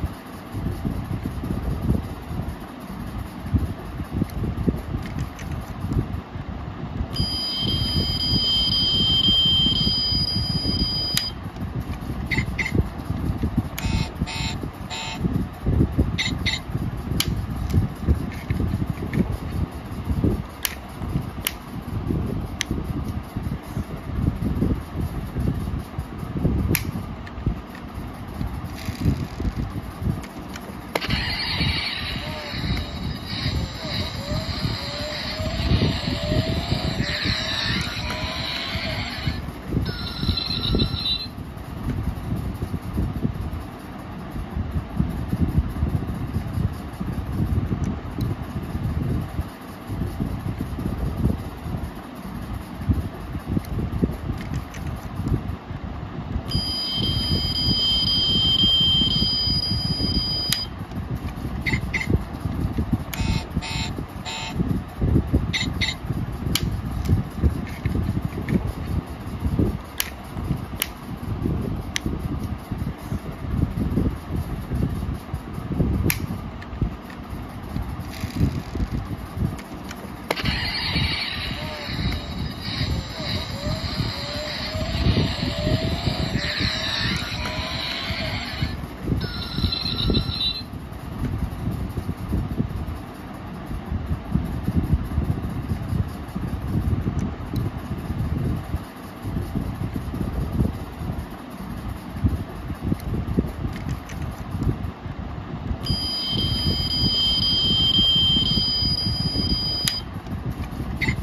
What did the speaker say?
(no speech)